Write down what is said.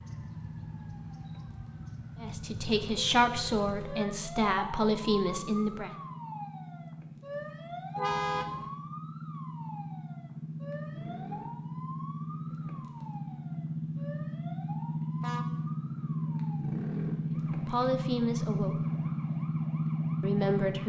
best to take his sharp sword and stab Polyphemus in the breast. Polyphemus awoke, remembered her